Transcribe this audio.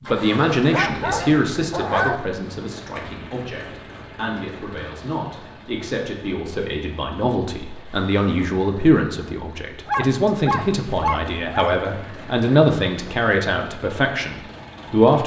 But the imagination is here assisted by the presence of a striking object, and it prevails not, except it be also aided by novelty, and the unusual appearance of the object. It is one thing to hit upon an idea, however, and another thing to carry it out to perfection, who after